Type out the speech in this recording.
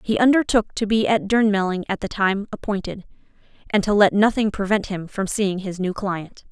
he undertook to be at Durnmelling at the time appointed, and to let nothing prevent him from seeing his new client.